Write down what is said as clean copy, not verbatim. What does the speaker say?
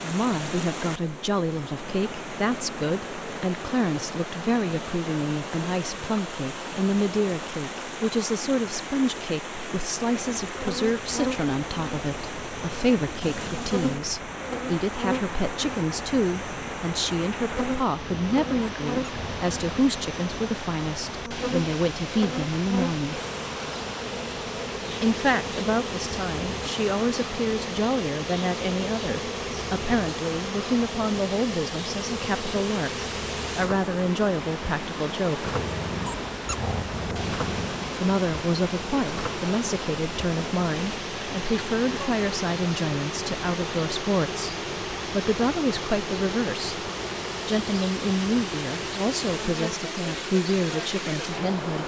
My, we have got a jolly lot of cake, that's good." And Clarence looked very approvingly at the nice plum cake and the Madeira cake, which is a sort of sponge cake with slices of preserved citron on top of it, a favourite cake for teas. Edith had her pet chickens too, and she and her papa could never agree as to whose chickens were the finest when they went to feed them in the morning. In fact, about this time she always appears jollier than at any other, apparently looking upon the whole business as a capital lark, a rather enjoyable practical joke. The mother was of a quiet, domesticated turn of mind, and preferred fireside enjoyments to out-of-door sports, but the daughter was quite the reverse. Gentlemen in lieu gear also possessed a cat who reared a chicken to henhood.